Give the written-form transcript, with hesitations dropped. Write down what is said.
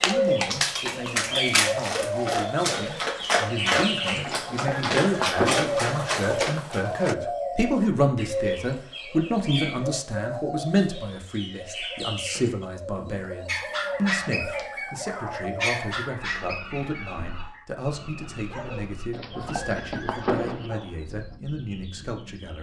In the morning, it may be blazing hot and water melting, and in the evening, you may be very proud of a brown shirt and a fur coat. People who run this theatre would not even understand what was meant by a free list, the uncivilised barbarians. Smith, the secretary of our photographic club, called at 9 to ask me to take in a negative of the statue of the dying gladiator in the Munich Sculpture Gallery.